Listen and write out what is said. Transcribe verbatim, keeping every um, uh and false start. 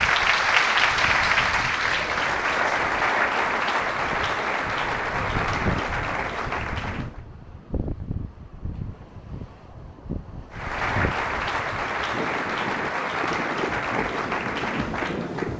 (no speech)